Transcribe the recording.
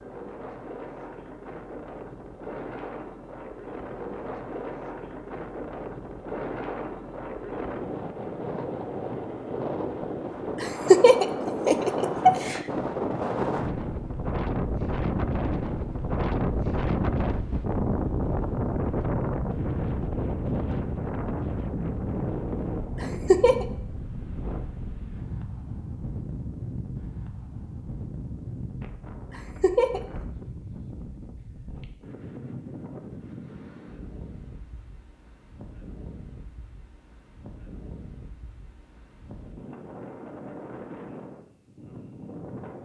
(no speech)